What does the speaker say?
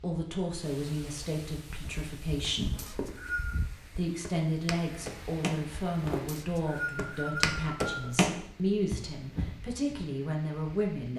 All the torso was in a state of putrefaction. The extended legs, although firmer, were daubed with dirty patches. Amused him, particularly when there were women